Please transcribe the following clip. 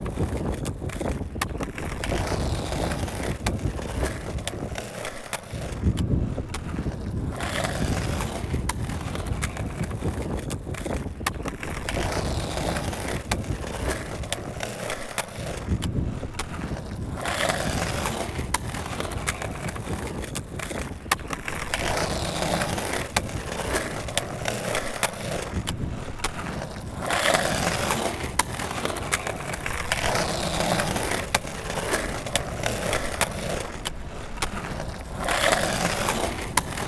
(no speech)